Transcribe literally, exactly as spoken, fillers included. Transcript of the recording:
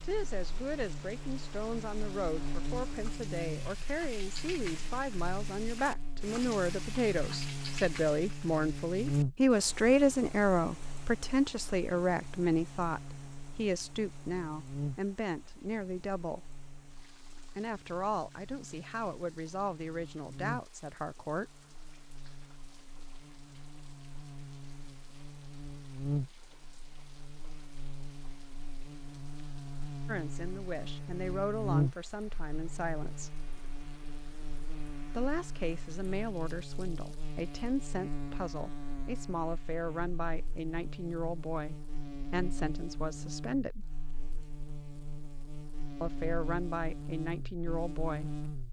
'Tis as good as breaking stones on the road for fourpence a day, or carrying seaweed five miles on your back to manure the potatoes, said Billy, mournfully. He was straight as an arrow, pretentiously erect, Minnie thought. He is stooped now, and bent nearly double. And after all, I don't see how it would resolve the original doubt, said Harcourt. In the wish, and they rode along for some time in silence. The last case is a mail-order swindle, a ten-cent puzzle, a small affair run by a nineteen-year-old boy, and sentence was suspended. Affair run by a nineteen-year-old boy,